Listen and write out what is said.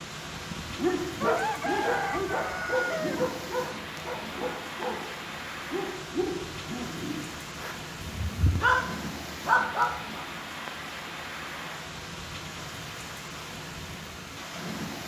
(no speech)